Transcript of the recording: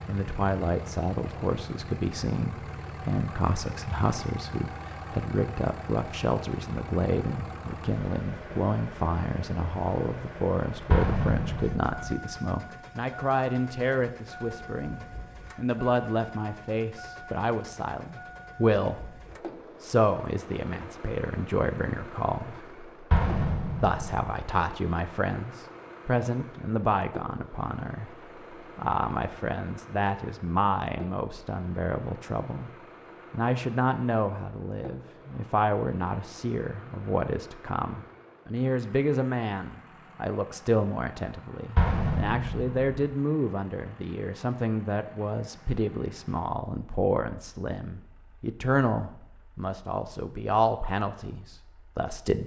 In the twilight, saddled horses could be seen, and Cossacks and hussars who had rigged up rough shelters in the glade and were kindling glowing fires in a hollow of the forest where the French could not see the smoke. And I cried in terror at this whispering, and the blood left my face, but I was silent. Will, so is the emancipator and joy-bringer called. Thus have I taught you, my friends, present and the bygone upon earth. Ah, my friends, that is my most unbearable trouble, and I should not know how to live if I were not a seer of what is to come. An ear as big as a man. I looked still more attentively, and actually there did move under the ear something that was pitiably small and poor and slim. Eternal must also be all penalties. Thus did